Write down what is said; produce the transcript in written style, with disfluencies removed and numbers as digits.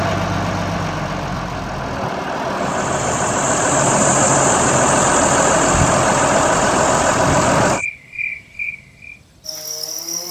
(no speech)